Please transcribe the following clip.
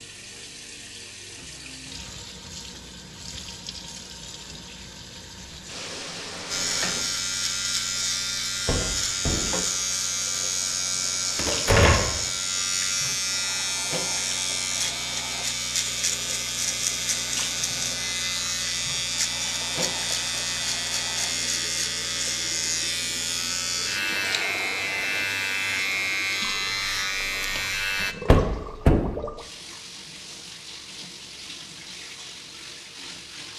(no speech)